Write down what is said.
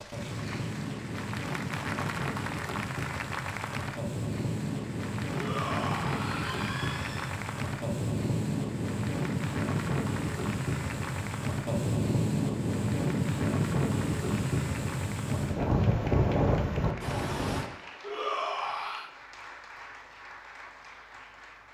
(no speech)